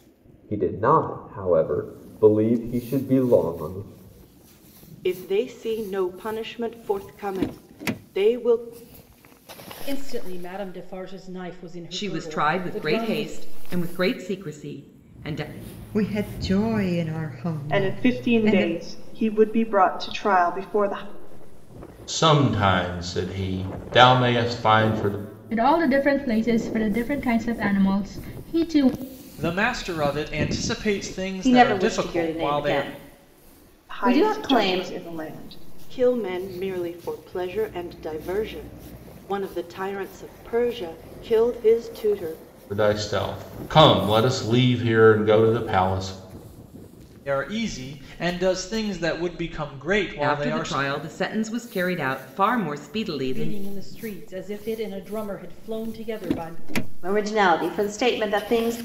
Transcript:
He did not, however, believe he should be long on the... If they see no punishment forthcoming, they will... Instantly, Madame Defarge's knife was in her She was tried with great haste and with great secrecy, and... We had joy in our home. And in 15 days, he would be brought to trial before the... Sometimes, said he, thou mayest find for the... At all the different places for the different kinds of animals, he too... The master of it anticipates things that are difficult while they... We do have claims in the land. Kill men merely for pleasure and diversion. One of the tyrants of Persia killed his tutor. For thyself. Come, let us leave here and go to the palace. They are easy, and does things that would become great while they are... After the trial, the sentence was carried out far more speedily than... Beating in the streets as if it and a drummer had flown together by... Originality for the statement that things